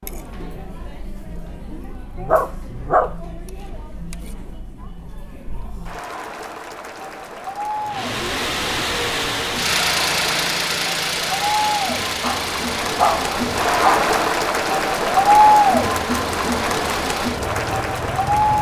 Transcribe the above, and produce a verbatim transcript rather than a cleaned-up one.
(no speech)